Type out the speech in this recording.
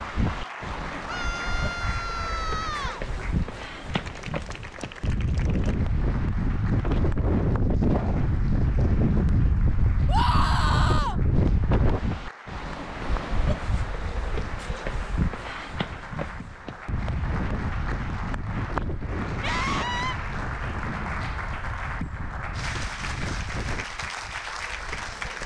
(no speech)